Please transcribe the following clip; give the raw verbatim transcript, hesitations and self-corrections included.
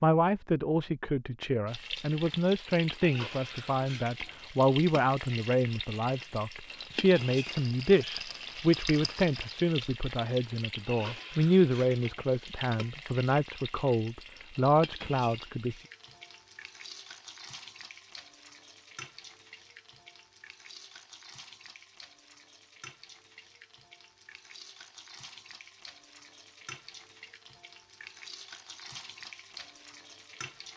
My wife did all she could to cheer us, and it was no strange thing for us to find that, while we were out in the rain with the livestock, she had made some new dish, which we would scent as soon as we put our heads in at the door. We knew the rain was close at hand, for the nights were cold. Large clouds could be seen.